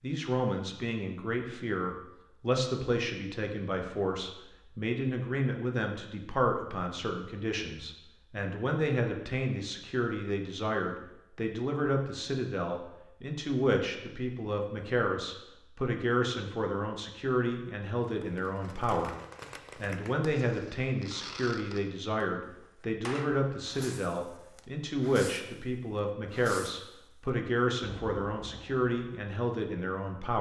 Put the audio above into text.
These Romans, being in great fear, lest the place should be taken by force, made an agreement with them to depart upon certain conditions. And when they had obtained the security they desired, they delivered up the citadel, into which the people of Machaerus put a garrison for their own security and held it in their own power. And when they had obtained the security they desired, they delivered up the citadel, into which the people of Machaerus put a garrison for their own security and held it in their own power.